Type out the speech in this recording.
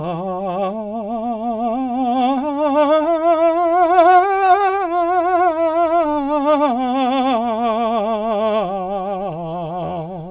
(no speech)